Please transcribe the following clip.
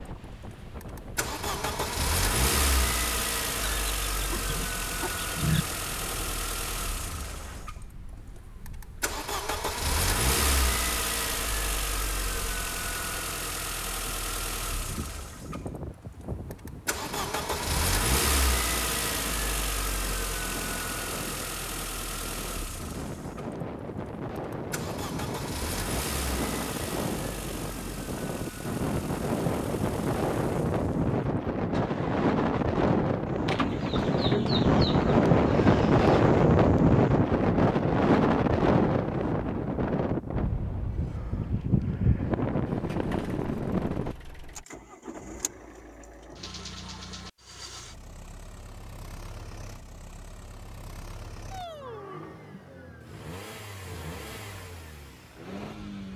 (no speech)